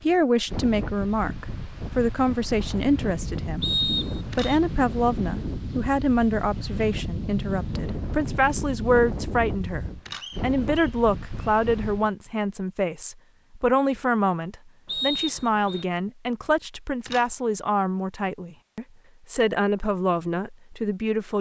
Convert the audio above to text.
Pierre wished to make a remark, for the conversation interested him, but Anna Pávlovna, who had him under observation, interrupted. Prince Vasíli's words frightened her. An embittered look clouded her once handsome face, but only for a moment; then she smiled again and clutched Prince Vasíli's arm more tightly. "Sir," said Anna Pávlovna to the beautiful